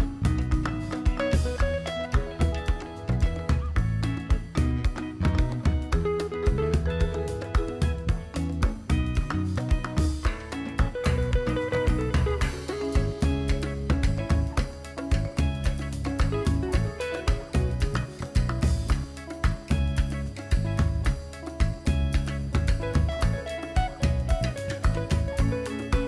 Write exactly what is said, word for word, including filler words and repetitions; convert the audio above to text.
(no speech)